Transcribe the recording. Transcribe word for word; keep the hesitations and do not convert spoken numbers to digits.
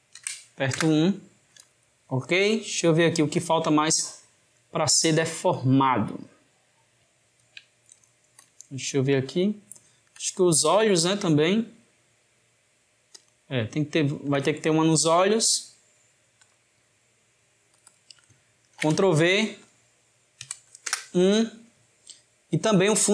Aperto um. Ok? Deixa eu ver aqui o que falta mais para ser deformado. Deixa eu ver aqui. Acho que os olhos, né, também. É, tem que ter, vai ter que ter uma nos olhos. Ctrl V. Um. E também o fundo.